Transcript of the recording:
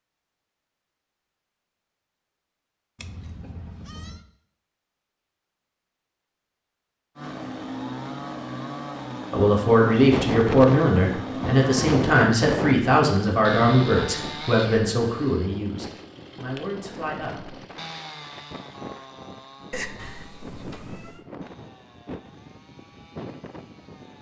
It will afford relief to your poor milliner, and at the same time set free thousands of our darling birds who have been so cruelly used. My words fly up.